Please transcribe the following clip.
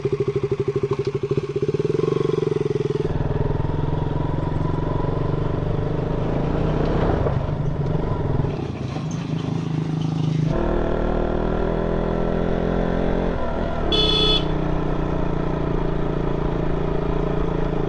(no speech)